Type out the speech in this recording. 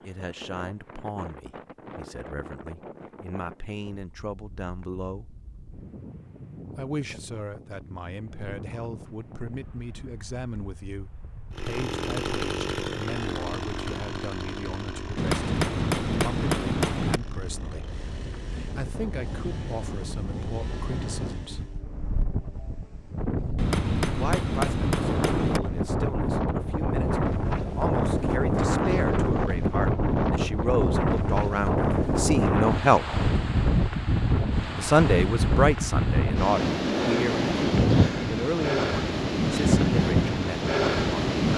"It has shined upon me," he said reverently, "in my pain and trouble down below." "I wish, sir, that my impaired health would permit me to examine with you, page by page, the memoir which you have done me the honor to address to me, publicly and personally. I think I could offer some important criticisms." Wide prospect was beautiful in its stillness for a few minutes, almost carried despair to her brave heart as she rose and looked all round her, seeing no help. The Sunday was a bright Sunday in autumn, clear and cool, and early in the morning, Sissy and Rachel met.